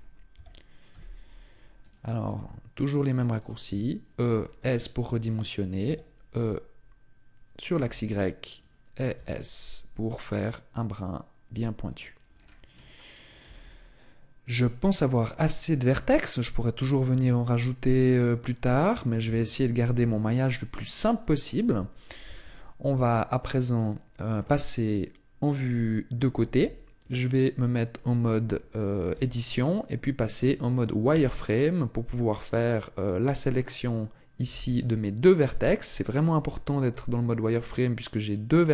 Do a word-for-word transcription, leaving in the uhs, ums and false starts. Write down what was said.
Alors, toujours les mêmes raccourcis. E, S pour redimensionner. E sur l'axe Y et S pour faire un brin bien pointu. Je pense avoir assez de vertex, je pourrais toujours venir en rajouter euh, plus tard, mais je vais essayer de garder mon maillage le plus simple possible. On va à présent euh, passer en vue de côté. Je vais me mettre en mode euh, édition et puis passer en mode wireframe pour pouvoir faire euh, la sélection ici de mes deux vertex. C'est vraiment important d'être dans le mode wireframe puisque j'ai deux vertex